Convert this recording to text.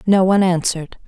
No one answered.